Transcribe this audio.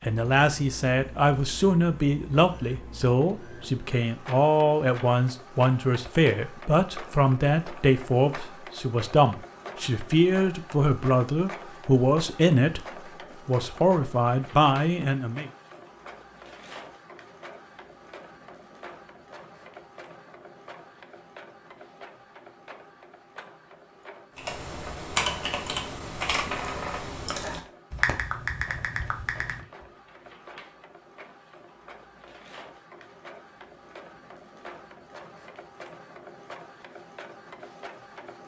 And the lassie said, "I would sooner be lovely." So she became all at once wondrous fair. But from that day forth she was dumb. She feared for her brother, who was in it, was horrified by and amazed.